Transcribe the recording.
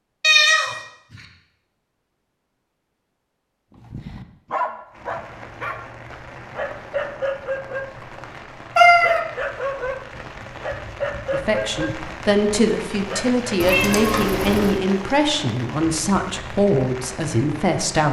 Than to the futility of making any impression on such hordes as infest our